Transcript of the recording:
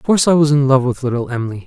Of course I was in love with little Emily.